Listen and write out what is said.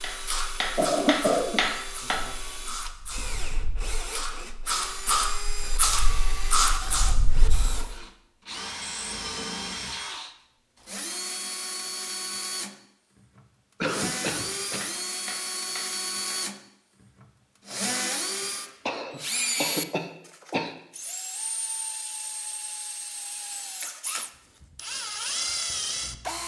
(no speech)